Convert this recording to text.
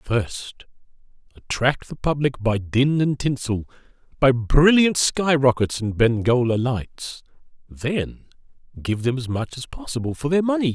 First, attract the public by din and tinsel, by brilliant skyrockets and Bengola lights. Then, give them as much as possible for their money.